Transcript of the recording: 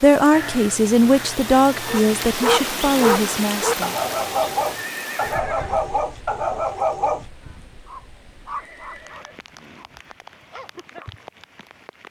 There are cases in which the dog feels that he should follow his master.